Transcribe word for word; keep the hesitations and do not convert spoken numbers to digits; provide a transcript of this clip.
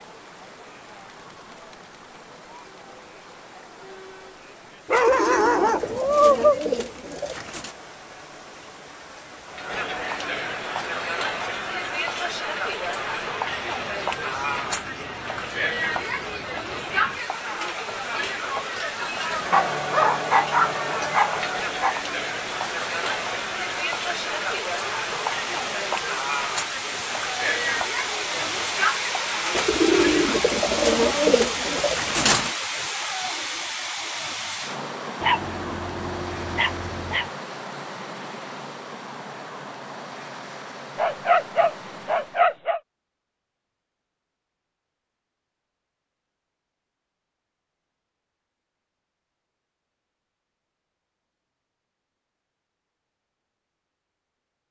(no speech)